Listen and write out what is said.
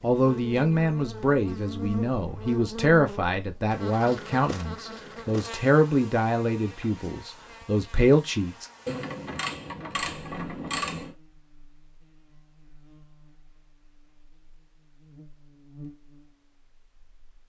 Although the young man was brave, as we know, he was terrified at that wild countenance, those terribly dilated pupils, those pale cheeks,